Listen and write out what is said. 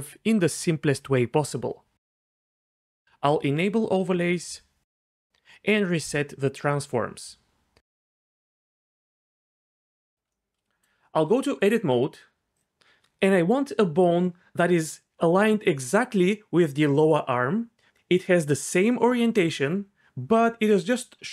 in the simplest way possible. I'll enable overlays and reset the transforms. I'll go to edit mode, and I want a bone that is aligned exactly with the lower arm. It has the same orientation, but it is just